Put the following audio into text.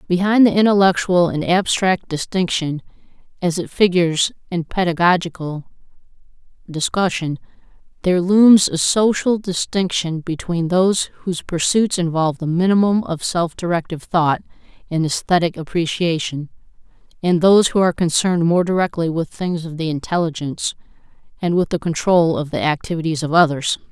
Behind the intellectual and abstract distinction, as it figures in pedagogical discussion, there looms a social distinction between those whose pursuits involve the minimum of self-directive thought and aesthetic appreciation, and those who are concerned more directly with things of the intelligence and with the control of the activities of others.